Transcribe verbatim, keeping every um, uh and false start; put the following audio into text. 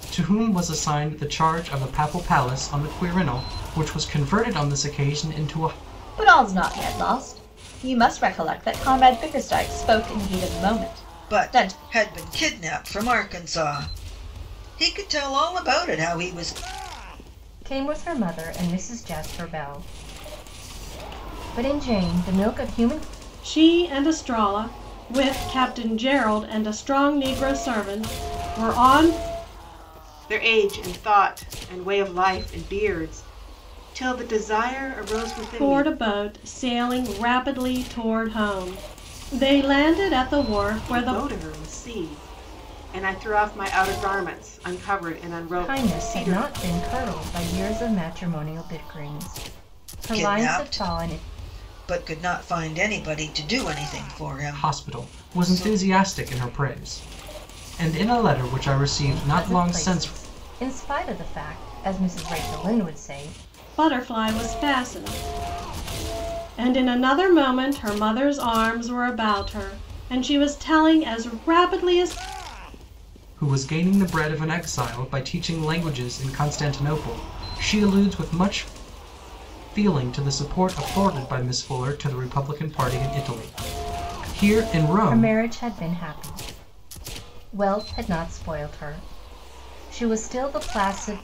to whom was assigned the charge of a papal palace on the Quirinal, which was converted on this occasion into a... But all's not yet lost. You must recollect that Comrade Bickerstike spoke in the heat of the moment. But that had been kidnapped from Arkansas. He could tell all about it, how he was... Came with her mother and Missus Jasper Bell. But in Jane, the milk of human... She and Estralla, with Captain Gerald and a strong Negro servant, were on their age and thought and way of life and beards, till the desire arose within board a boat sailing rapidly toward home. They landed at the wharf where the boat her in the sea, and I threw off my outer garments, uncovered and unroped. Kindness had not been curdled by years of matrimonial bickerings. Her lines had fallen, but could not find anybody to do anything for him. Hospital was enthusiastic in her praise, and in a letter which I received not long since, in spite of the fact, as Missus Rachel Lynde would say, Butterfly was fastened, and in another moment her mother's arms were about her, and she was telling as rapidly as who was gaining the bread of an exile by teaching languages in Constantinople. She alludes with much feeling to the support afforded by Miss Fuller to the Republican Party in Italy. Here in Rome, her marriage had been happy. Wealth had not spoiled her. She was still the placid,